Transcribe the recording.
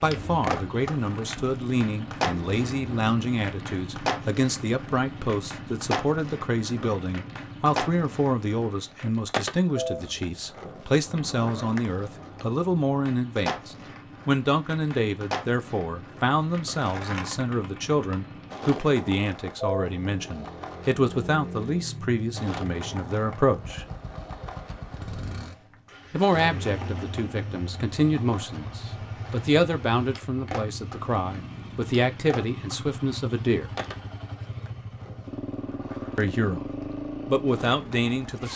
By far the greater number stood leaning in lazy, lounging attitudes against the upright posts that supported the crazy building, while 3 or 4 of the oldest and most distinguished of the chiefs placed themselves on the earth a little more in advance. When Duncan and David, therefore, found themselves in the center of the children who played the antics already mentioned, it was without the least previous intimation of their approach. The more abject of the 2 victims continued motionless, but the other bounded from the place at the cry with the activity and swiftness of a deer. A hero, but without deigning to